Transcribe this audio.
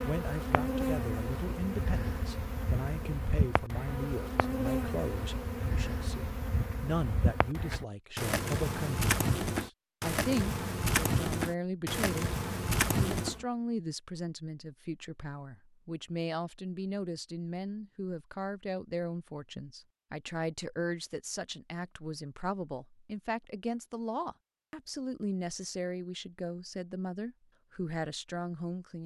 When I've got together a little independence, then I can pay for my meals and my clothes, you shall see. None that you dislike shall ever come to use. I think, I rarely betrayed it, I had strongly this presentiment of future power, which may often be noticed in men who have carved out their own fortunes. I tried to urge that such an act was improbable, in fact against the law. Absolutely necessary we should go, said the mother, who had a strong home clinging